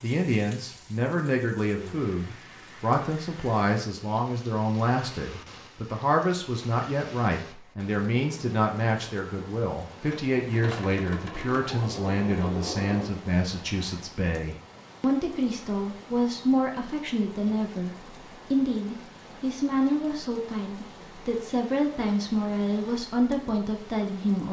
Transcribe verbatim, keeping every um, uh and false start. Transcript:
The Indians, never niggardly of food, brought them supplies as long as their own lasted, but the harvest was not yet ripe, and their means did not match their goodwill. Fifty-eight years later, the Puritans landed on the sands of Massachusetts Bay. Monte Cristo was more affectionate than ever. Indeed, his manner was so kind that several times Morel was on the point of telling him